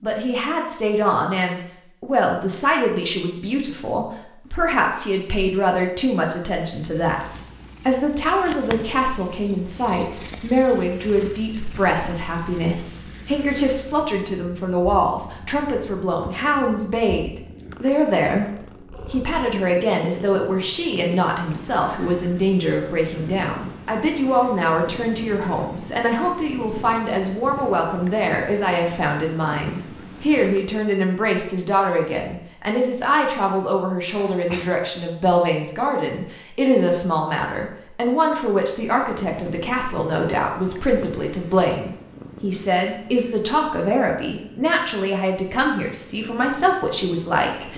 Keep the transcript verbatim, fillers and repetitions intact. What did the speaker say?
But he had stayed on, and, well, decidedly she was beautiful. Perhaps he had paid rather too much attention to that. As the towers of the castle came in sight, Merriwig drew a deep breath of happiness. Handkerchiefs fluttered to them from the walls, trumpets were blown, hounds bayed. There, there. He patted her again as though it were she and not himself who was in danger of breaking down. I bid you all now return to your homes, and I hope that you will find as warm a welcome there as I have found in mine. Here he turned and embraced his daughter again, and if his eye traveled over her shoulder in the direction of Belvane's garden, it is a small matter, and one for which the architect of the castle, no doubt, was principally to blame. He said, "Is the talk of Araby. Naturally I had to come here to see for myself what she was like,